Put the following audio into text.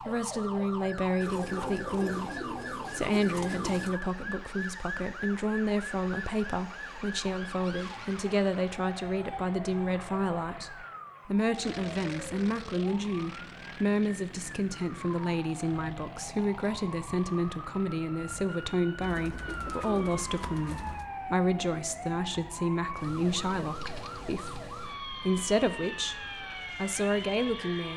The rest of the room lay buried in complete gloom. Sir Andrew had taken a pocketbook from his pocket and drawn therefrom a paper, which he unfolded, and together they tried to read it by the dim red firelight. The Merchant of Venice and Macklin the Jew. Murmurs of discontent from the ladies in my box, who regretted their sentimental comedy and their silver-toned Barry, were all lost upon me. I rejoiced that I should see Macklin in Shylock, instead of which, I saw a gay-looking man